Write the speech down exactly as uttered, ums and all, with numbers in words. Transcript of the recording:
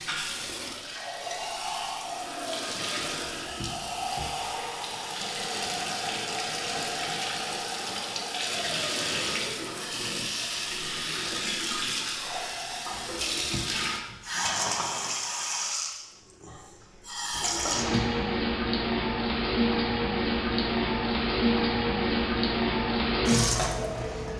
(no speech)